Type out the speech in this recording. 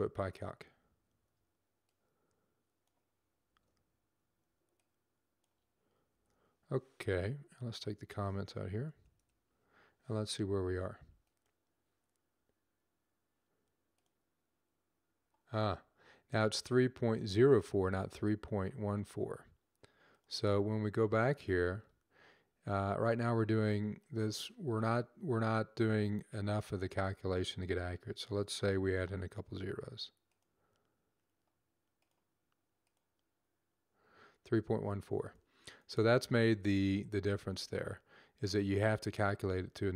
with PyCalc. Okay, let's take the comments out here and let's see where we are. Now it's 3.04, not 3.14. So when we go back here, right now we're doing this. We're not doing enough of the calculation to get accurate. So let's say we add in a couple zeros. 3.14. So that's made the difference there, is that you have to calculate it to